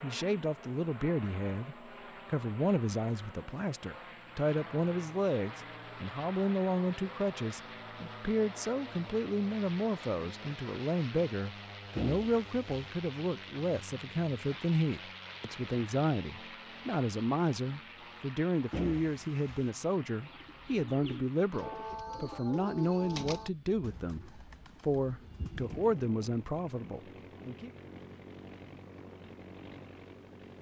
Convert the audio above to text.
He shaved off the little beard he had, covered one of his eyes with a plaster, tied up one of his legs, and hobbling along on 2 crutches, appeared so completely metamorphosed into a lame beggar that no real cripple could have looked less of a counterfeit than he. It's with anxiety, not as a miser, for during the few years he had been a soldier, he had learned to be liberal, but from not knowing what to do with them, for to hoard them was unprofitable, and keep